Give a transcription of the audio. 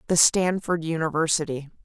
the Stanford University.